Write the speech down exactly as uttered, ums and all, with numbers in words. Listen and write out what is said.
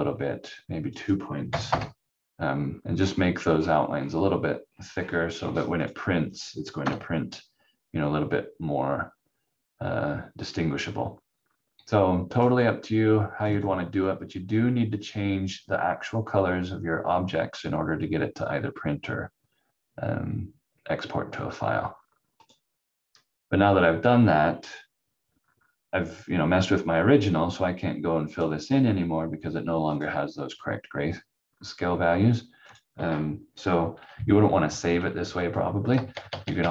little bit, maybe two points, um, and just make those outlines a little bit thicker so that when it prints, it's going to print, you know, a little bit more uh, distinguishable. So totally up to you how you'd want to do it, but you do need to change the actual colors of your objects in order to get it to either print or um, export to a file. But now that I've done that, I've you know messed with my original, so I can't go and fill this in anymore because it no longer has those correct grayscale values. Um, so you wouldn't want to save it this way probably. You can